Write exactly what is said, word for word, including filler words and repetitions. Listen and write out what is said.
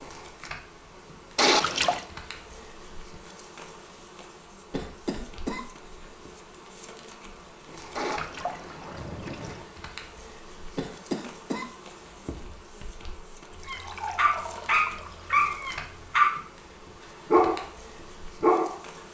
(no speech)